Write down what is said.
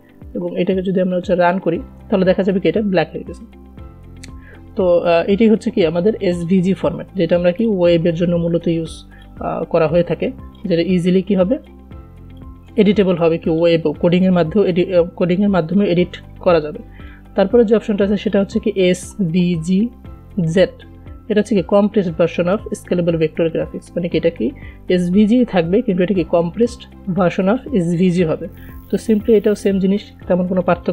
এবং এটাকে যদি আমরা হচ্ছে রান করি তাহলে দেখা যাবে কি এটা ব্ল্যাক হয়ে গেছে। তো এটাই হচ্ছে কি আমাদের এসভিজি ফরম্যাট, যেটা আমরা কি ওয়েবের জন্য মূলত ইউজ করা হয়ে থাকে, যেটা ইজিলি কি হবে এডিটেবল হবে, কি ওয়েব কোডিংয়ের মাধ্যমে এডিট করা যাবে। তারপরে যে অপশনটা আছে সেটা হচ্ছে কি SVGZ, এটা হচ্ছে কি compressed version of scalable vector graphics, মানে কি এটা কি SVG থাকবে কিন্তু এটা কি কম্প্রেসড ভার্সন অফ SVG হবে। তো সিম্পলি এটাও সেম জিনিস, তেমন কোনো পার্থক্য